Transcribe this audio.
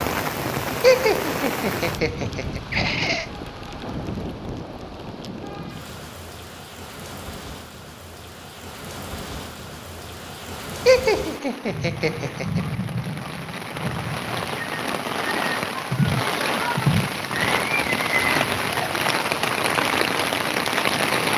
(no speech)